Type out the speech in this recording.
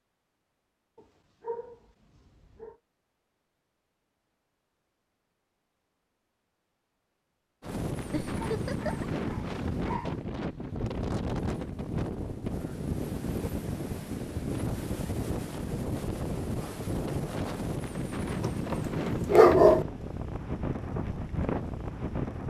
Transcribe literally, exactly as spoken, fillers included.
(no speech)